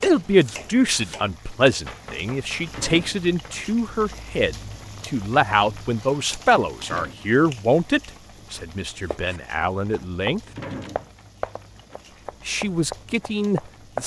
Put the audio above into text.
It'll be a deuced unpleasant thing if she takes it into her head to let out when those fellows are here, won't it?" said Mr. Ben Allen at length. She was getting